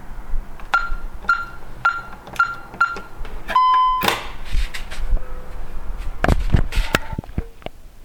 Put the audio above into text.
(no speech)